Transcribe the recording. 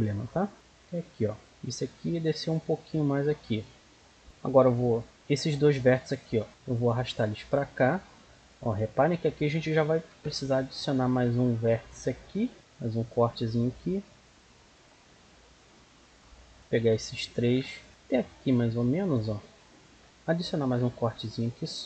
problema, tá? E aqui, ó, isso aqui desceu um pouquinho mais aqui. Agora eu vou, esses dois vértices aqui, ó, eu vou arrastar eles para cá. Ó, reparem que aqui a gente já vai precisar adicionar mais um vértice aqui, mais um cortezinho aqui. Pegar esses três até aqui mais ou menos, ó. Adicionar mais um cortezinho aqui